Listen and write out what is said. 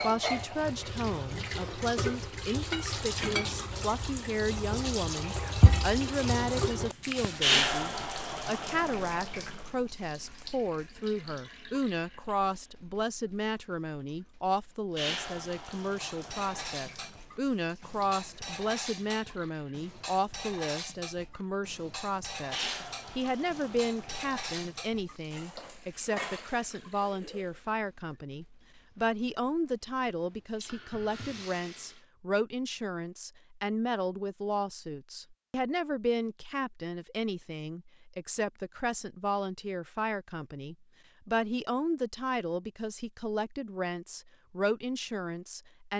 While she trudged home, a pleasant, inconspicuous, fluffy-haired young woman, undramatic as a field daisy, a cataract of protest poured through her. Una crossed blessed matrimony off the list as a commercial prospect. He had never been captain of anything except the Crescent Volunteer Fire Company, but he owned the title because he collected rents, wrote insurance, and meddled with lawsuits. He had never been captain of anything except the Crescent Volunteer Fire Company, but he owned the title because he collected rents, wrote insurance, and